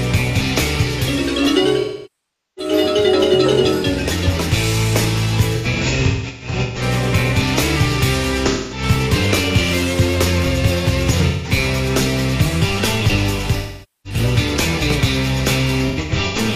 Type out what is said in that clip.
(no speech)